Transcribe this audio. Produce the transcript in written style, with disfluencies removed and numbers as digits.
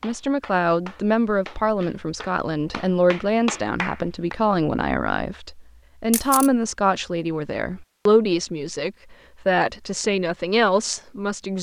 Mr. MacLeod, the Member of Parliament from Scotland, and Lord Lansdowne happened to be calling when I arrived. And Tom and the Scotch lady were there. Melodious music that, to say nothing else, must